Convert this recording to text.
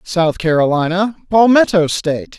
South Carolina, Palmetto State.